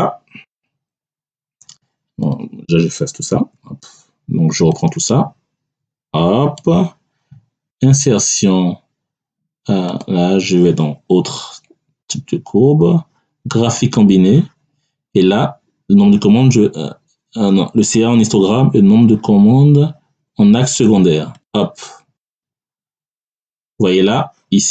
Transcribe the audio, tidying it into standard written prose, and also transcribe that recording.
Bon, déjà j'efface tout ça. Hop. Donc je reprends tout ça. Hop. Insertion. Là, je vais dans autre type de courbe. Graphique combiné. Et là, le nombre de commandes, le CA en histogramme et le nombre de commandes en axe secondaire. Hop. Vous voyez là, ici.